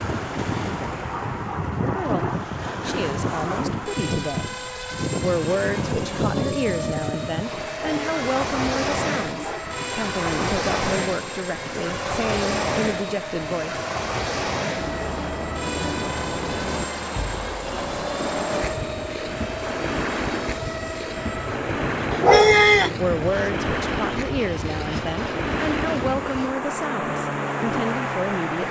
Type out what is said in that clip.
Well, she is almost pretty today," were words which caught her ears now and then, and how welcome were the sounds! Kathleen took up her work directly, saying, in a dejected voice, were words which caught her ears now and then, and how welcome were the sounds! Intended for immediate